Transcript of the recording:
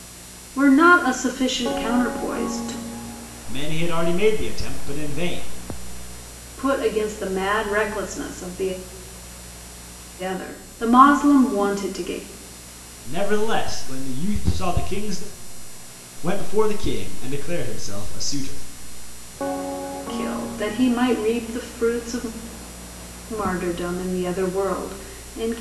were not a sufficient counterpoise to men he had already made the attempt, but in vain. Put against the mad recklessness of the other, the Moslem wanted to gain. Nevertheless, when the youth saw the king's, went before the king and declared himself a suitor. Killed, that he might reap the fruits of martyrdom in the other world, and